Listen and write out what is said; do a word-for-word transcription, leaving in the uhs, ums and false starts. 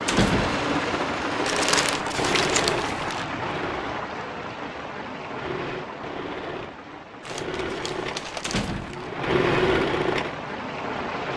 (no speech)